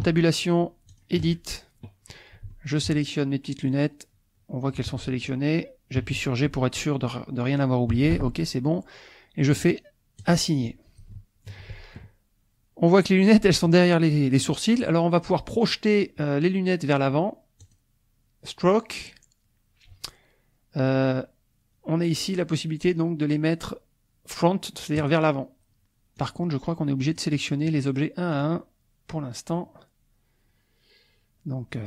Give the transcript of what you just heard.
tabulation, edit, je sélectionne mes petites lunettes, on voit qu'elles sont sélectionnées, j'appuie sur G pour être sûr de rien avoir oublié, ok c'est bon, et je fais assigner. On voit que les lunettes elles sont derrière les sourcils, alors on va pouvoir projeter les lunettes vers l'avant, stroke, on a ici la possibilité donc de les mettre front, c'est-à-dire vers l'avant. Par contre je crois qu'on est obligé de sélectionner les objets un à un pour l'instant, donc